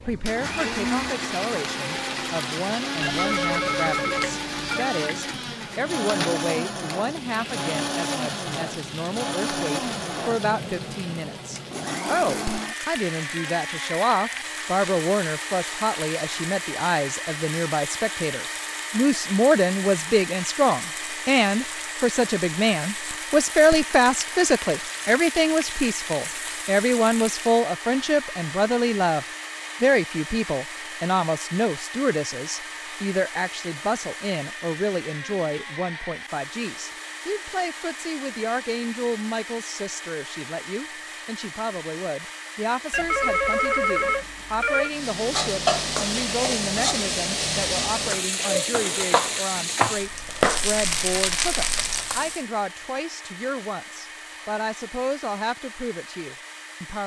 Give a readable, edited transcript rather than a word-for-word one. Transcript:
Prepare for takeoff acceleration of 1 1/2 gravities. That is, everyone will weigh 1/2 again as much as his normal Earth weight for about 15 minutes. Oh, I didn't do that to show off, Barbara Warner flushed hotly as she met the eyes of the nearby spectator. Moose Morden was big and strong, and, for such a big man, was fairly fast physically. Everything was peaceful. Everyone was full of friendship and brotherly love. Very few people, and almost no stewardesses, either actually bustle in or really enjoy 1.5 Gs. You'd play footsie with the Archangel Michael's sister if she'd let you, and she probably would. The officers had plenty to do, operating the whole ship and rebuilding the mechanisms that were operating on jury rigs or on straight breadboard hookups. I can draw twice to your once, but I suppose I'll have to prove it to you.